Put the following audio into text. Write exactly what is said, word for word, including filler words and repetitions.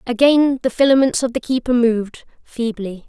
Again the filaments of the keeper moved, feebly.